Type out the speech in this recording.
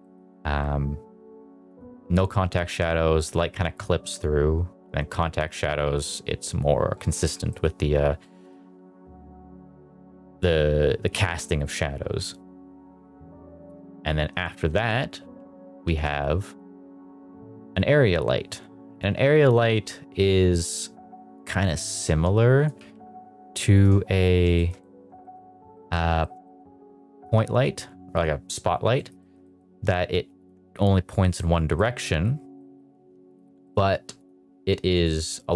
No contact shadows, light kind of clips through, and contact shadows, it's more consistent with the casting of shadows. And then after that, we have an area light. And an area light is kind of similar to a point light, or like a spotlight, that it only points in one direction, but it is a